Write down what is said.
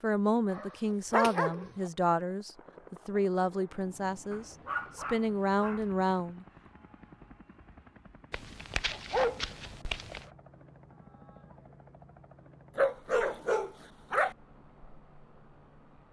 For a moment the king saw them, his daughters, the 3 lovely princesses, spinning round and round.